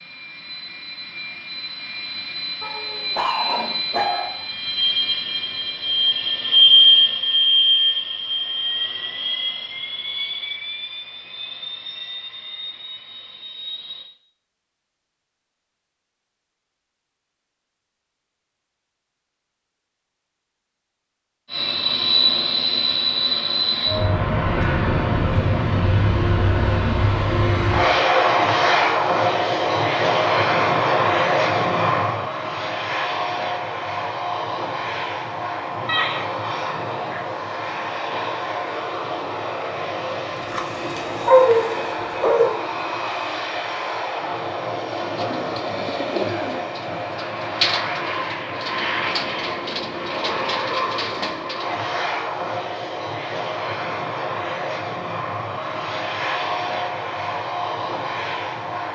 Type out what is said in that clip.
(no speech)